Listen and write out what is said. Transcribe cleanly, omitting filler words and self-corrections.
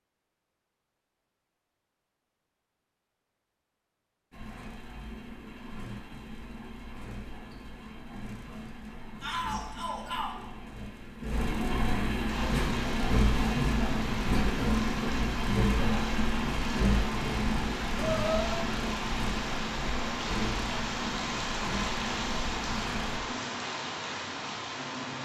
(no speech)